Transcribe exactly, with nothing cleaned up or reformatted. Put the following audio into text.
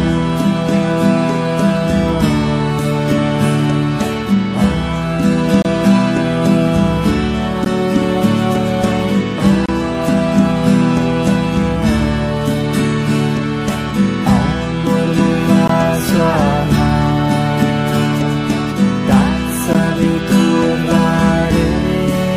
(no speech)